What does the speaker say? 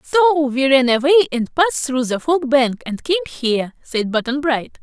So we ran away and passed through the fog bank and came here, said Button-Bright.